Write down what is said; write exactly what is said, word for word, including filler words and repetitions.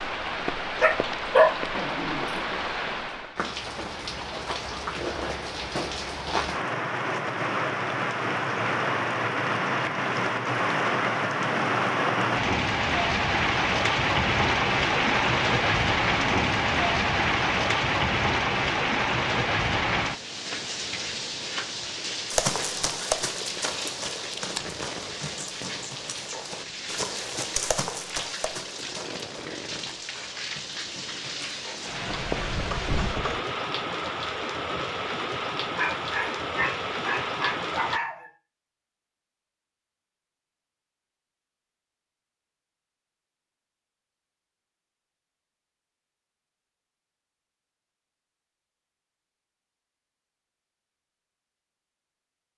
(no speech)